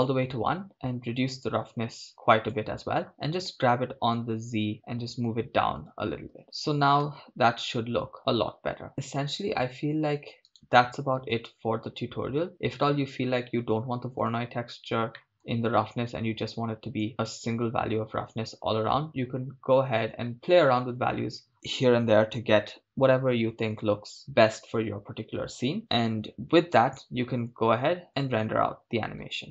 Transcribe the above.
all the way to 1 and reduce the roughness quite a bit as well, and just grab it on the Z and just move it down a little bit. So now that should look a lot better. Essentially, I feel like that's about it for the tutorial. If at all you feel like you don't want the Voronoi texture in the roughness and you just want it to be a single value of roughness all around, you can go ahead and play around with values here and there to get whatever you think looks best for your particular scene. And with that, you can go ahead and render out the animation.